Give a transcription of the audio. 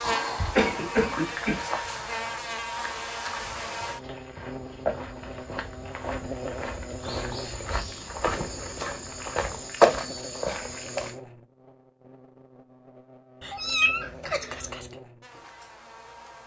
(no speech)